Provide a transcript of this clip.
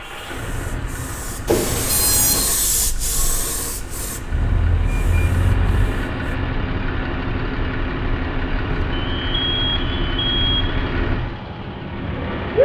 (no speech)